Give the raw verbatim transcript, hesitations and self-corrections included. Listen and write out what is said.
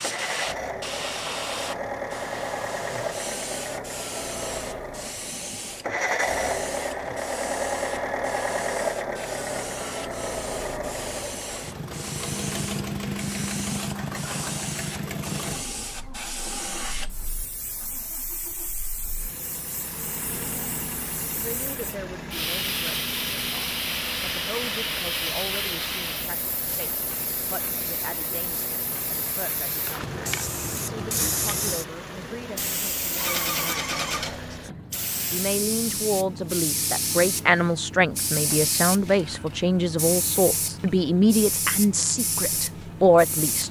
They knew that there would be no regret, but the bow difficulty already assumed practical shape, but with added danger and a threat that he found. So the two talked it over and agreed as to we may lean towards a belief that great animal strength may be a sound base for changes of all sorts, to be immediate and secret, or at least